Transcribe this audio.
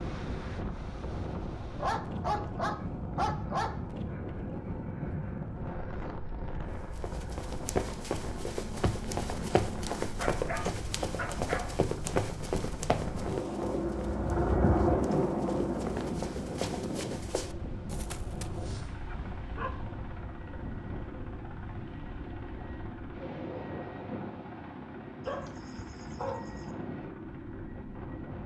(no speech)